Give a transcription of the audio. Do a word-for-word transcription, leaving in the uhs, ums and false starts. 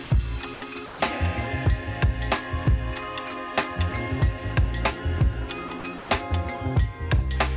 (no speech)